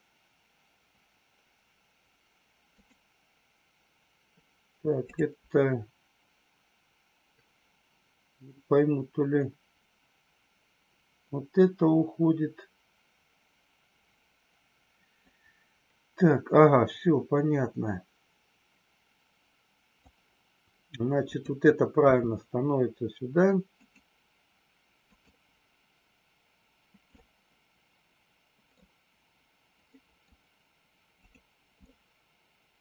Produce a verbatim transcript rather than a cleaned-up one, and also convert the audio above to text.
Это не пойму, то ли вот это уходит. Так, ага, все понятно. Значит, вот это правильно становится сюда.